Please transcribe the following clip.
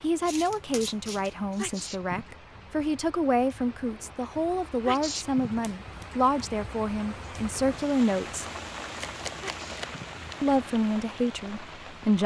He has had no occasion to write home since the wreck, for he took away from Coots the whole of the large sum of money, lodged there for him in circular notes. Love for me into hatred,